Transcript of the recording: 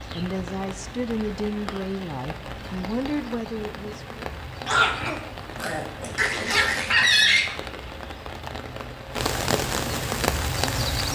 and as I stood in the dim gray light, I wondered whether it was...